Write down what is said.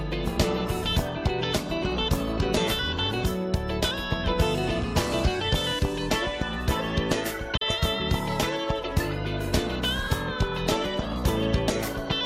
(no speech)